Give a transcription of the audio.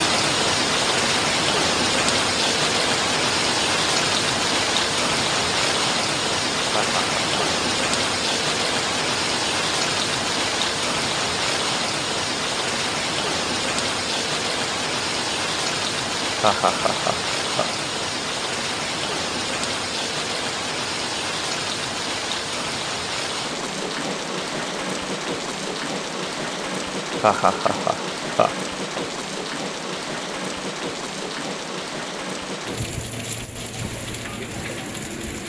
(no speech)